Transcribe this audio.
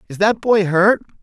Is that boy hurt?